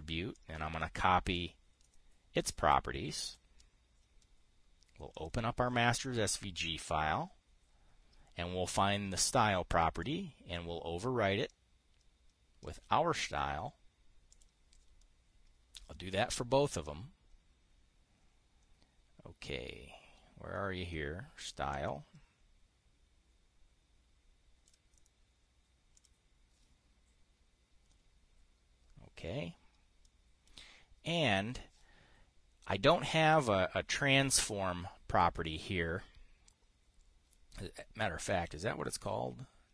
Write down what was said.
Butte, and I'm going to copy its properties. We'll open up our master's SVG file, and we'll find the style property, and we'll overwrite it with our style. I'll do that for both of them. Okay, where are you here? Style. Okay. And I don't have a transform property here. Matter of fact, is that what it's called?